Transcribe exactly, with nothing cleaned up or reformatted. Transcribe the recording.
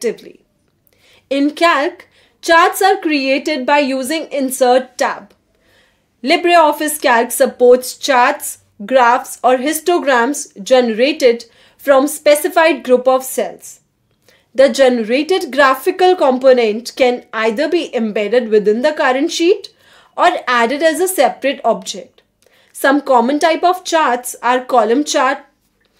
effectively. In Calc, charts are created by using Insert tab. LibreOffice Calc supports charts, graphs or histograms generated from specified group of cells. The generated graphical component can either be embedded within the current sheet or added as a separate object. Some common type of charts are column chart,